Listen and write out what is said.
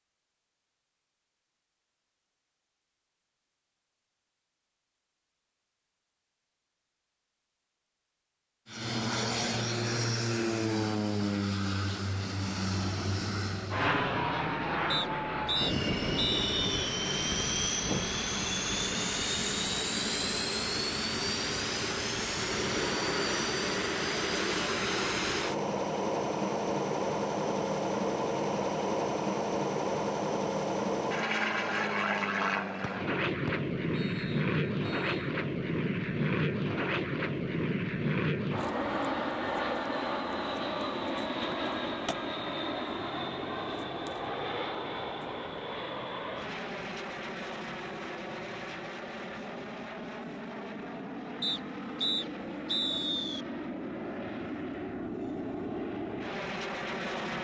(no speech)